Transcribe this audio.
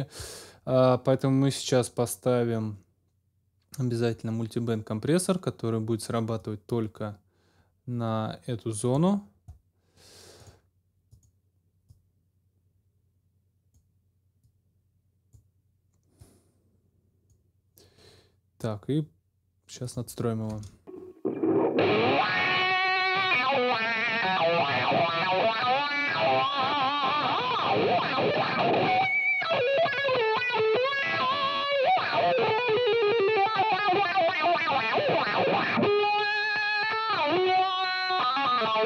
Поэтому мы сейчас поставим обязательно мультибенд компрессор, который будет срабатывать только на эту зону. Так, и сейчас надстроим его.